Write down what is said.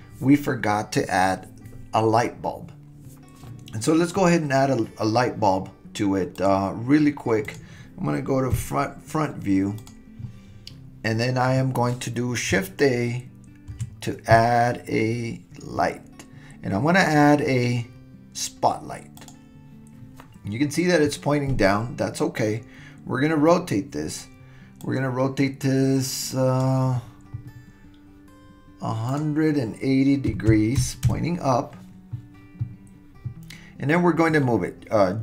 we forgot to add a light bulb. And so let's go ahead and add a light bulb to it really quick. I'm going to go to front view, and then I am going to do Shift A to add a light, and I'm going to add a spotlight. You can see that it's pointing down. That's okay. We're going to rotate this. We're going to rotate this 180 degrees pointing up, and then we're going to move it